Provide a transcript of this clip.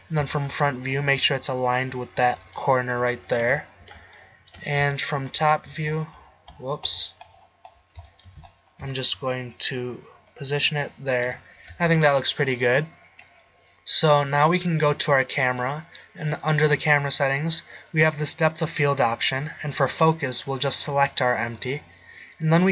And then from front view, make sure it's aligned with that corner right there. And from top view, whoops, I'm just going to position it there. I think that looks pretty good. So now we can go to our camera, and under the camera settings we have this depth of field option, and for focus we'll just select our empty, and then we